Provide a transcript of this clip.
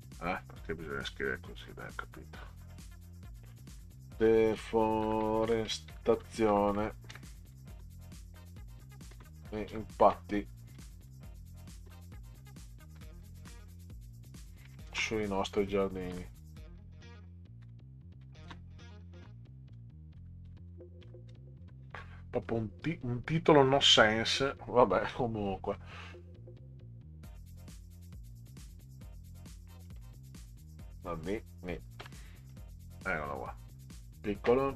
Perché bisogna scrivere così, dai, capito. Deforestazione e impatti sui nostri giardini. Proprio un titolo no sense, vabbè, comunque. Eccola qua, piccolo.